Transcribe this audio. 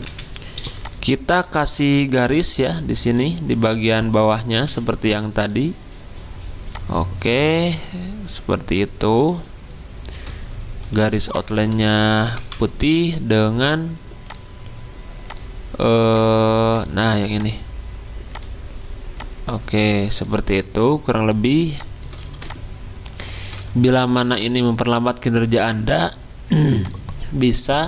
Kita kasih garis ya di sini di bagian bawahnya seperti yang tadi. Oke, seperti itu. Garis outline-nya putih dengan nah yang ini. Oke, seperti itu kurang lebih. Bila mana ini memperlambat kinerja Anda, bisa